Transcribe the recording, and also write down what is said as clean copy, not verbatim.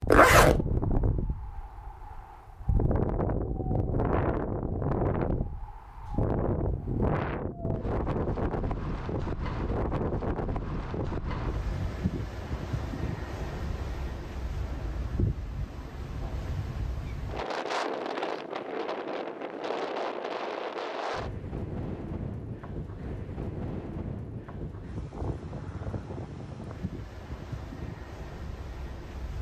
(no speech)